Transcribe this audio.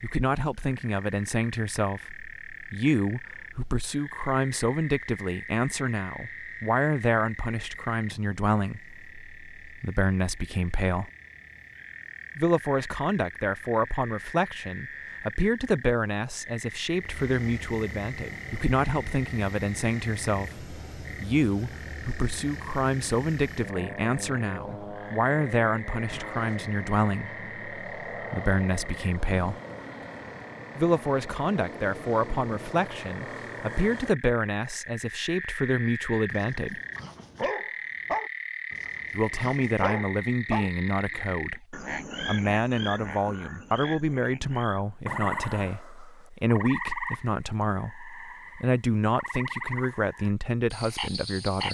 You could not help thinking of it and saying to yourself, you, who pursue crime so vindictively, answer now. Why are there unpunished crimes in your dwelling? The Baroness became pale. Villefort's conduct, therefore, upon reflection, appeared to the Baroness as if shaped for their mutual advantage. You could not help thinking of it and saying to yourself, you, who pursue crime so vindictively, answer now. Why are there unpunished crimes in your dwelling? The Baroness became pale. Villefort's conduct, therefore, upon reflection, appeared to the Baroness as if shaped for their mutual advantage. You will tell me that I am a living being and not a code, a man and not a volume. Daughter will be married tomorrow, if not today, in a week, if not tomorrow, and I do not think you can regret the intended husband of your daughter.